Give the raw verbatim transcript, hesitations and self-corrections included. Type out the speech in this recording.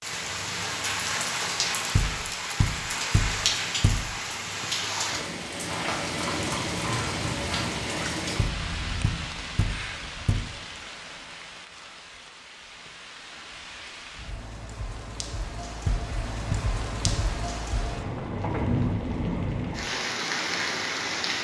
(no speech)